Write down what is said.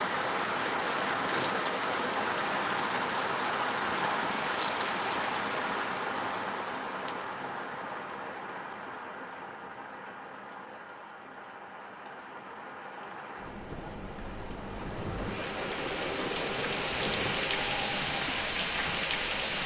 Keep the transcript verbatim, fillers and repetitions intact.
(no speech)